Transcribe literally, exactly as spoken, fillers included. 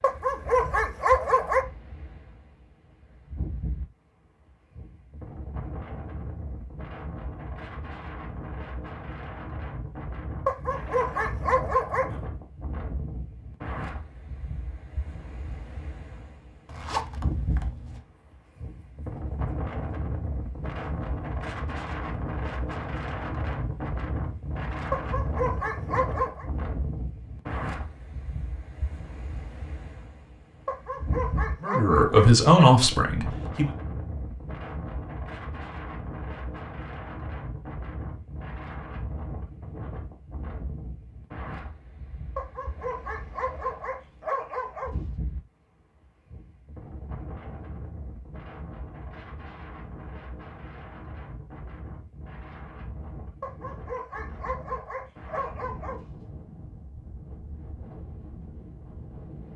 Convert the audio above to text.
Of his own offspring, he